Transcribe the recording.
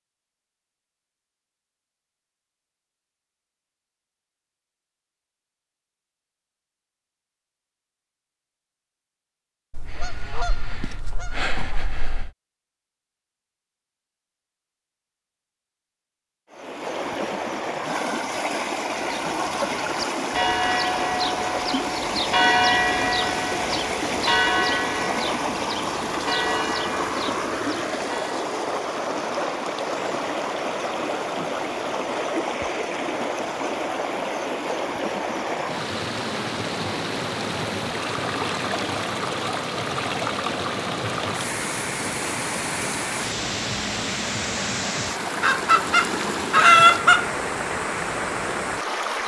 (no speech)